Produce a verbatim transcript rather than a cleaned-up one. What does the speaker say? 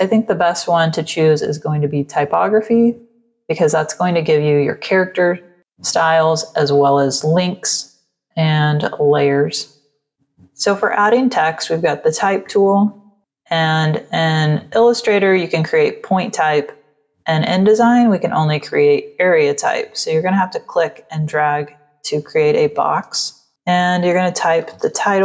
I think the best one to choose is going to be typography, because that's going to give you your character styles as well as links and layers. So for adding text, we've got the type tool, and in Illustrator, you can create point type, and InDesign, we can only create area type. So you're going to have to click and drag to create a box, and you're going to type the title